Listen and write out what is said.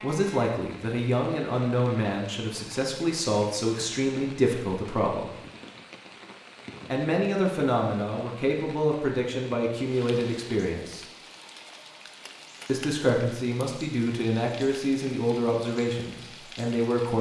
Was it likely that a young and unknown man should have successfully solved so extremely difficult a problem? And many other phenomena were capable of prediction by accumulated experience. This discrepancy must be due to inaccuracies in the older observations, and they were